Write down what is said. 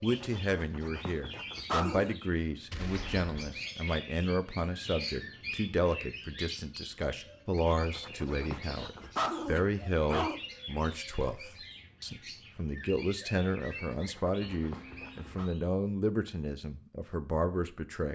Would to heaven you were here, then by degrees and with gentleness I might enter upon a subject too delicate for distant discussion. Villars to Lady Howard. Berry Hill, March 12th. From the guiltless tenor of her unspotted youth, and from the known libertinism of her barbarous betrayal,